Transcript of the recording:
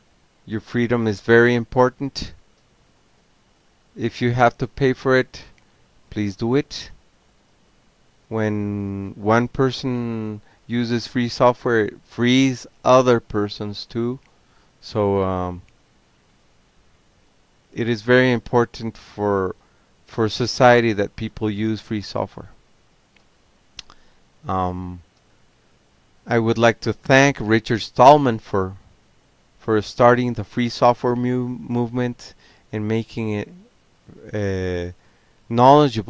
Your freedom is very important. If you have to pay for it, please do it. When one person uses free software, it frees other persons too. So it is very important for society that people use free software. I would like to thank Richard Stallman for starting the free software movement and making it knowledgeable